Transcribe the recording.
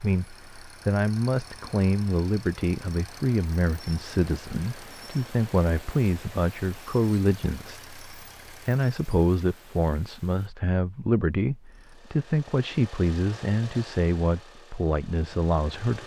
mean that I must claim the liberty of a free American citizen to think what I please about your co-religionists. And I suppose that Florence must have liberty to think what she pleases and to say what politeness allows her to